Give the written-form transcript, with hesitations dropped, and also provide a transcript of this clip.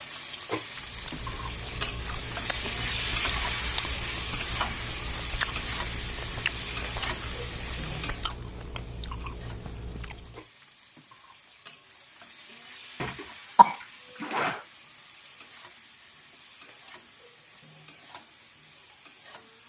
(no speech)